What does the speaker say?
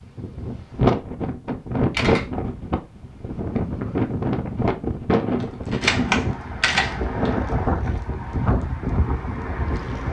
(no speech)